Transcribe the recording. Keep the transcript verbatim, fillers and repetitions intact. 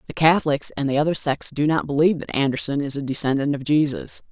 The Catholics and the other sects do not believe that Anderson is a descendant of Jesus.